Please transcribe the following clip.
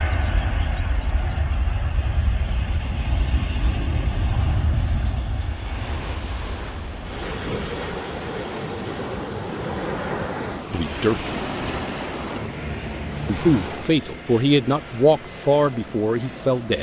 Dirty. It proved fatal, for he had not walked far before he fell dead.